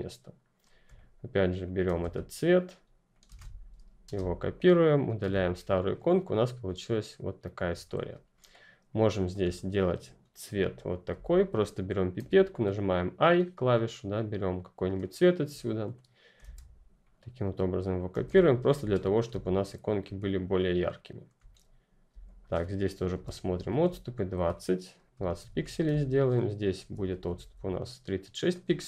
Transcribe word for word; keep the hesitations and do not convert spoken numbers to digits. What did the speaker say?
место. Опять же, берем этот цвет, его копируем, удаляем старую иконку. У нас получилась вот такая история. Можем здесь делать цвет вот такой. Просто берем пипетку, нажимаем I клавишу, да, берем какой-нибудь цвет отсюда. Таким вот образом его копируем, просто для того, чтобы у нас иконки были более яркими. Так, здесь тоже посмотрим отступы. двадцать, двадцать пикселей сделаем. Здесь будет отступ у нас тридцать шесть пикселей.